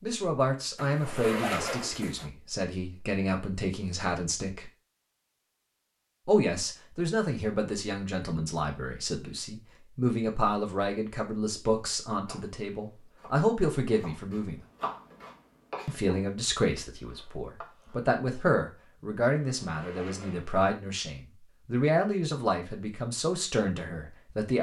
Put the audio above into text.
"Miss Robarts, I am afraid you must excuse me," said he, getting up and taking his hat and stick. "Oh, yes, there's nothing here but this young gentleman's library," said Lucy, moving a pile of ragged, coverless books onto the table. "I hope you'll forgive me for moving them." A feeling of disgrace that he was poor, but that with her, regarding this matter, there was neither pride nor shame. The realities of life had become so stern to her that the